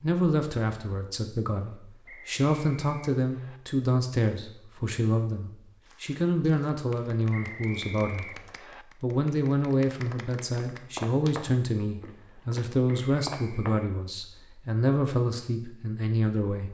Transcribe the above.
never left her afterward, said Peggy. She often talked to them two downstairs, for she loved them. She couldn't bear not to love anyone who was about her. But when they went away from her bedside, she always turned to me, as if there was rest where Peggy was, and never fell asleep in any other way.